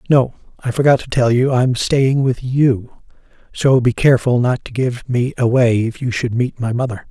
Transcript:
No, I forgot to tell you I'm staying with you, so be careful not to give me away if you should meet my mother.